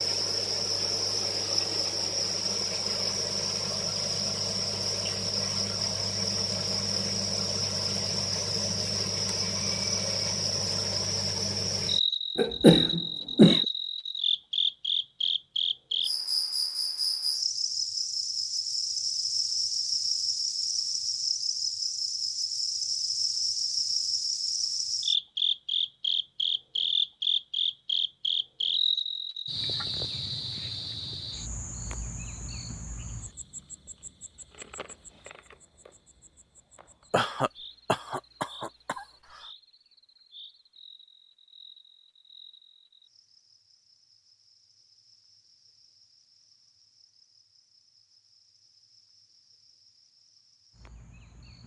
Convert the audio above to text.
(no speech)